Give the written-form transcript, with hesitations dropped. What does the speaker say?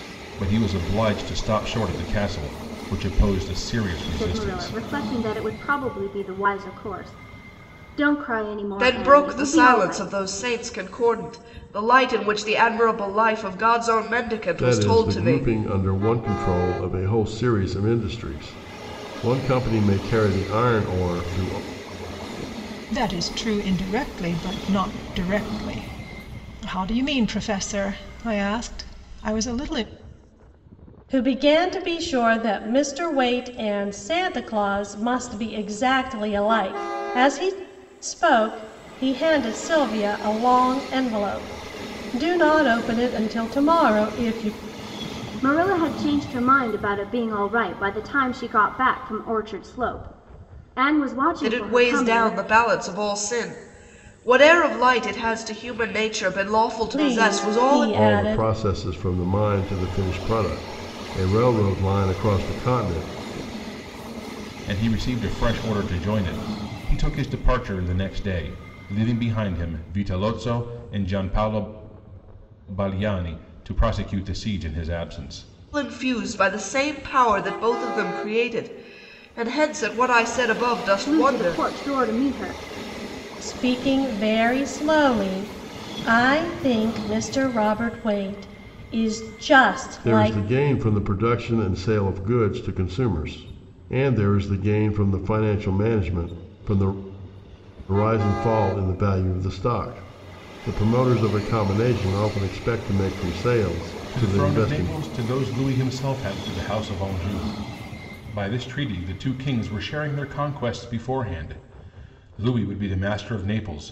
but he was obliged to stop short of the castle, which opposed a serious resistance. Marilla, reflecting that it would probably be the wiser course. Don't cry anymore. Then broke the silence of those saints concordant, the light in which the admirable life of God's own mendicant was told to me. That is, the grouping under one control of a whole series of industries. One company may carry the iron ore through... That is true indirectly, but not directly. How do you mean, Professor? I asked. I was a little... Who began to be sure that Mr. Waite and Santa Claus must be exactly alike. As he spoke, he handed Sylvia a long envelope. Do not open it until tomorrow if you... Marilla had changed her mind about it being all right by the time she got back from Orchard Slope. Anne was watching for her coming. That it weighs down the balance of all sin. Whate'er of light it has to human nature been lawful to possess was all the processes from the mine to the finished product. A railroad line across the continent. And he received a fresh order to join it. He took his departure the next day, leaving behind him Vitellozzo and Gianpaolo Bagliani to prosecute the siege in his absence. Infused by the same power that both of them created, and hence at what I said above dost wonder. To the porch door to meet her. Speaking very slowly, I think Mr. Robert Waite is just there like... There is the gain from the production and sale of goods to consumers, and there is the gain from the financial management, from the rise and fall in the value of the stock. The promoters of a combination often expect to make from sales to the throne of Naples, to those Louis himself had to the House of Anjou. By this treaty, the two kings were sharing their conquests beforehand. Louis would be the master of Naples,